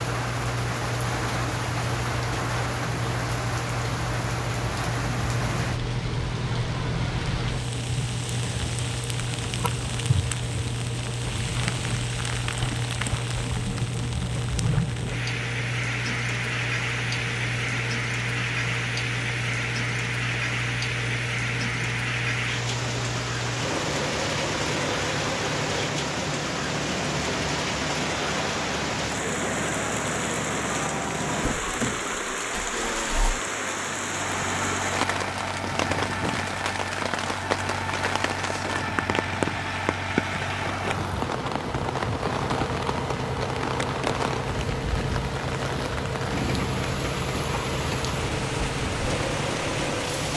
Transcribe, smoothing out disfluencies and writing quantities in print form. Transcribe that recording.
(no speech)